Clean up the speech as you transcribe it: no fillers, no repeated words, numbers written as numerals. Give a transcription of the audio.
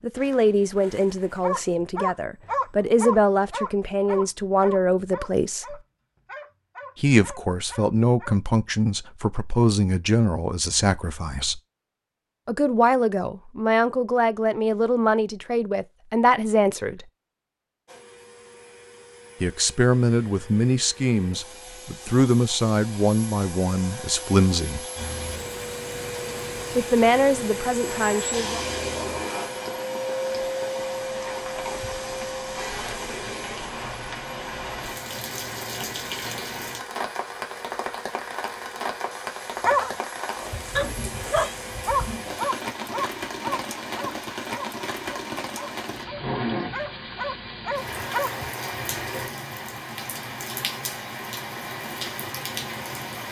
The three ladies went into the Colosseum together, but Isabel left her companions to wander over the place. He, of course, felt no compunctions for proposing a general as a sacrifice. A good while ago, my Uncle Glegg lent me a little money to trade with, and that has answered. He experimented with many schemes, but threw them aside one by one as flimsy. With the manners of the present time, she is...